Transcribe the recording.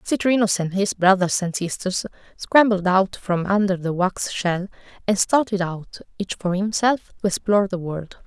Citrinus and his brothers and sisters scrambled out from under the wax shell and started out, each for himself, to explore the world.